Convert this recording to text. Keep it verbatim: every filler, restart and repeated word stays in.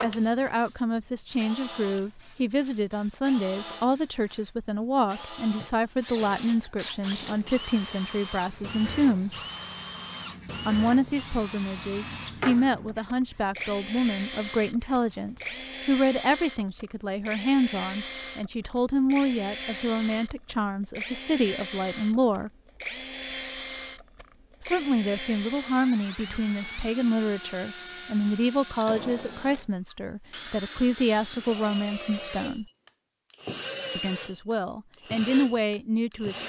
As another outcome of this change of groove, he visited on Sundays all the churches within a walk, and deciphered the Latin inscriptions on fifteenth century brasses and tombs. On one of these pilgrimages he met with a hunchbacked old woman of great intelligence, who read everything she could lay her hands on, and she told him more yet of the romantic charms of the City of Light and Lore. Certainly there seemed little harmony between this pagan literature and the medieval colleges at Christminster, that ecclesiastical romance in stone, against his will, and in a way new to his